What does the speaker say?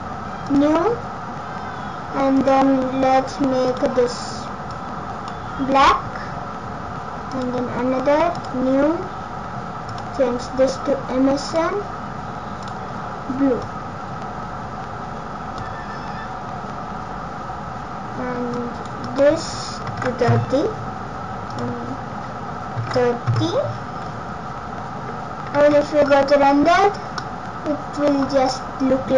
new, and then let's make this black, and then another new, change this to MSN blue, and this to 30, and if you go to render, it will just look